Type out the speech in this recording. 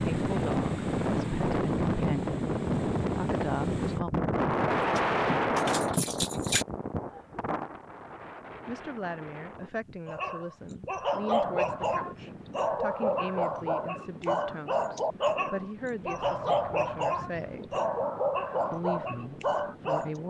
faithful dog was petted and companion. Other dog was Mr. Vladimir, affecting not to listen, leaned towards the couch, talking amiably in subdued tones, but he heard the assistant commissioner say, "Believe me, for a